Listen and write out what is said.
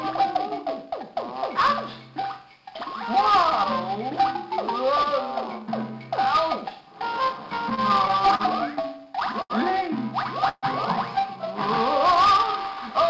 (no speech)